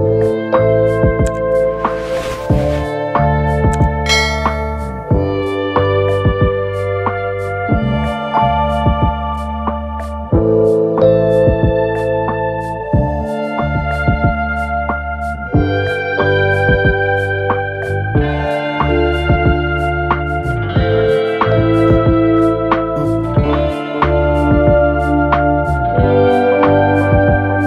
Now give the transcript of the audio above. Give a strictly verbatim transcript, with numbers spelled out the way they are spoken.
(no speech)